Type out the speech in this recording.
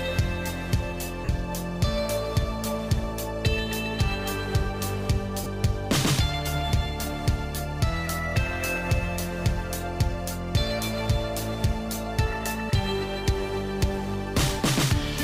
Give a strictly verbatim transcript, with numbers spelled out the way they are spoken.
(no speech)